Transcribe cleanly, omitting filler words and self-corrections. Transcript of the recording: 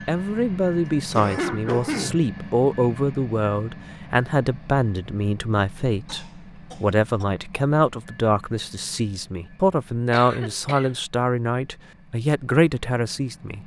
Everybody besides me was asleep all over the world and had abandoned me to my fate. Whatever might come out of the darkness to seize me. Thought of him now in the silent starry night, a yet greater terror seized me.